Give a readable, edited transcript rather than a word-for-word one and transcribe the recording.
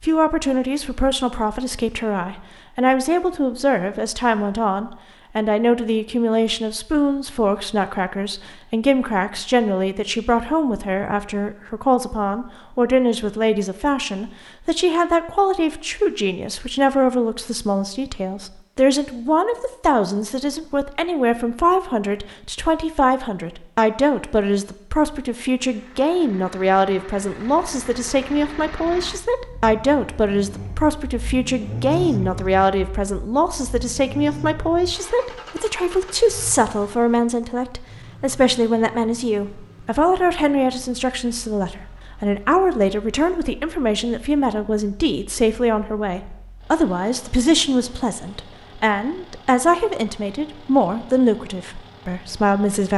Few opportunities for personal profit escaped her eye, and I was able to observe, as time went on, and I noted the accumulation of spoons, forks, nutcrackers, and gimcracks generally that she brought home with her after her calls upon, or dinners with ladies of fashion, that she had that quality of true genius which never overlooks the smallest details. There isn't one of the thousands that isn't worth anywhere from 500 to 2,500. I don't, but it is the prospect of future gain, not the reality of present losses, that has taken me off my poise, she said. I don't, but it is the prospect of future gain, not the reality of present losses, that has taken me off my poise, she said. It's a trifle too subtle for a man's intellect, especially when that man is you. I followed out Henrietta's instructions to the letter, and an hour later returned with the information that Fiammetta was indeed safely on her way. Otherwise, the position was pleasant, and, as I have intimated, more than lucrative, smiled Mrs.